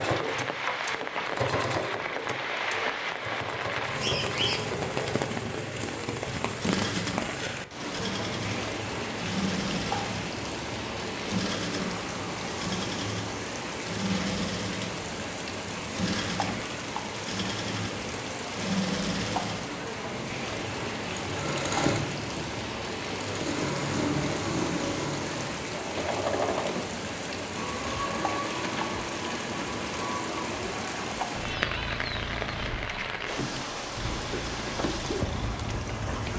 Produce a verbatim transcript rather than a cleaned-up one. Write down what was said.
(no speech)